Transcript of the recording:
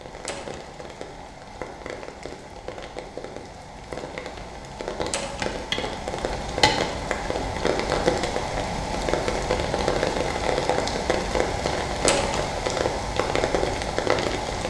(no speech)